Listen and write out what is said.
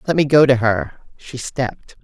Let me go to her. She stepped.